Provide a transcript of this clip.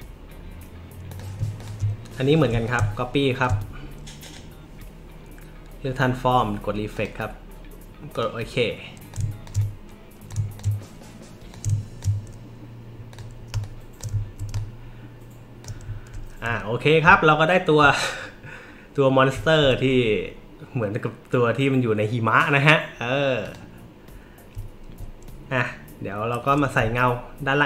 อันนี้เหมือนกันครับ Copy ครับเลือก Transform กด Reflect ครับกดโอเคโอเคครับเราก็ได้ตัวมอนสเตอร์ที่เหมือนกับตัวที่มันอยู่ในหิมะนะฮะเดี๋ยวเราก็มาใส่เงาด้านล่าง